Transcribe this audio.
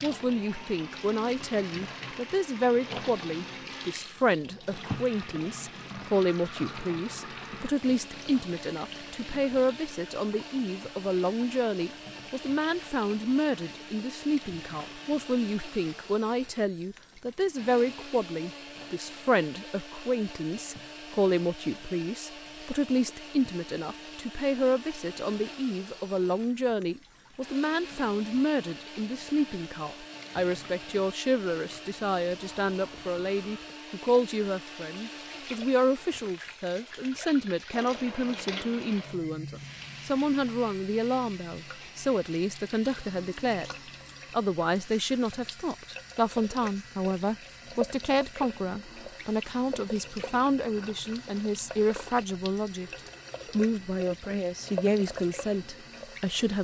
What will you think when I tell you that this very Quadling, this friend, acquaintance, call him what you please, but at least intimate enough to pay her a visit on the eve of a long journey, was the man found murdered in the sleeping car? What will you think when I tell you that this very Quadling, this friend, acquaintance, call him what you please, but at least intimate enough to pay her a visit on the eve of a long journey, was the man found murdered in the sleeping car? I respect your chivalrous desire to stand up for a lady who calls you her friend, but we are officials first, and sentiment cannot be permitted to influence us. Someone had rung the alarm bell, so at least the conductor had declared. Otherwise they should not have stopped. La Fontaine, however, was declared conqueror on account of his profound erudition and his irrefragable logic. Moved by your prayers, he gave his consent. I should have